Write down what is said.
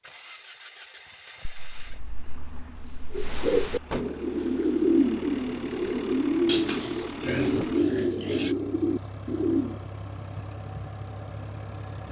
(no speech)